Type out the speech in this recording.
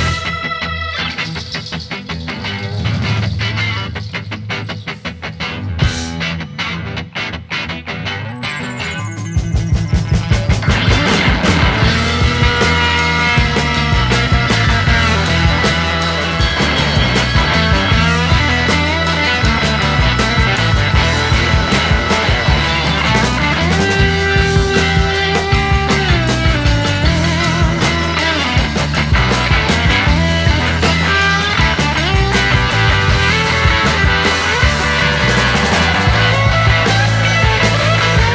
(no speech)